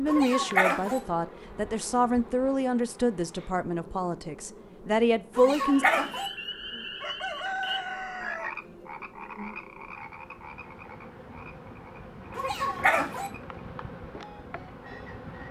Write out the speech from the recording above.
been reassured by the thought that their sovereign thoroughly understood this department of politics, that he had fully